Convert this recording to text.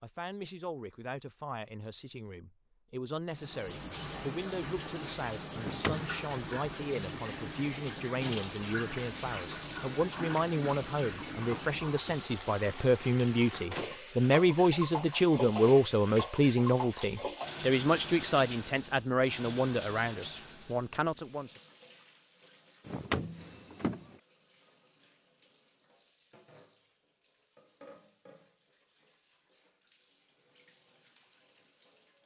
I found Mrs. Ulrich without a fire in her sitting room. It was unnecessary. The windows looked to the south, and the sun shone brightly in upon a profusion of geraniums and European flowers, at once reminding one of home and refreshing the senses by their perfume and beauty. The merry voices of the children were also a most pleasing novelty. There is much to excite intense admiration and wonder around us. One cannot at once...